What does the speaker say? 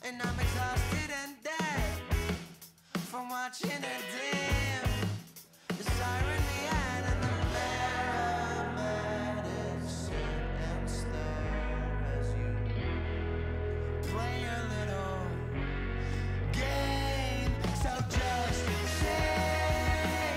And I'm exhausted and dead from watching it dim. The siren we had in the mirror made it sit and stare as you play a little game. So just say